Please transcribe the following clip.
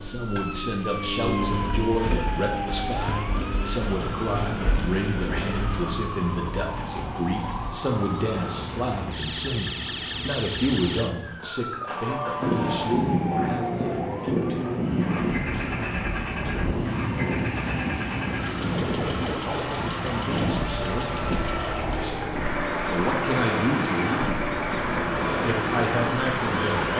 Some would send up shouts of joy that rent the sky. Some would cry and wring their hands as if in the depths of grief. Some would dance, laugh, and sing. Not a few were dumb, sick, faint, swoon, or half numb, empty. That was fantastic, sir, I said. But what can I do to help? If I had not been